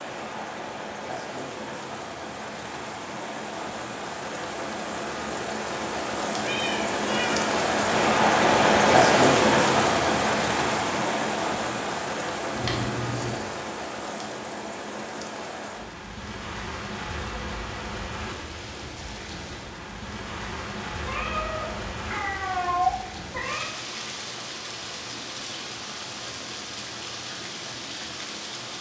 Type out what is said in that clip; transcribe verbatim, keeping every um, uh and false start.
(no speech)